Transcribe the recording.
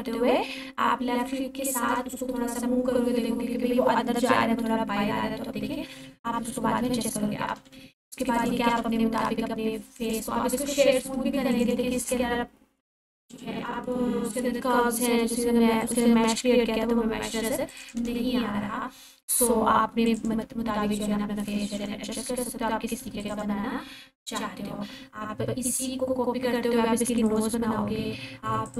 करते हुए आप इलेक्ट्रिक के साथ उसको थोड़ा सा मूव करोगे, देखोगे कि भाई वो अंदर जा रहा है, थोड़ा बाहर आ रहा है, तो देखिए आप उसको बाद में एडजस्ट करोगे। आप उसके बाद देखिए आप अपने मुताबिक अपने फेस को आप इसको शेड स्मूथ भी करेंगे। देखिए इसके अंदर आप उसके अंदर कर्व्स हैं, उसके मैश क्रिएट किया तो वो मैश नजर नहीं आ रहा। सो आपने मुताबिक जो है ना अपना फेस एडजस्ट कर सकते हो। आप किस तरीके का बनाना चाहते हो, आप इसी को कॉपी करते हुए आप इसकी नोज बनाओगे, आप